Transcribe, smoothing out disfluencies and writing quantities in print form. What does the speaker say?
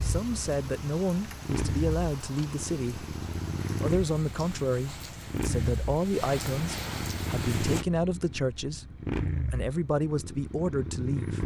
Some said that no one was to be allowed to leave the city. Others, on the contrary, said that all the icons had been taken out of the churches and everybody was to be ordered to leave.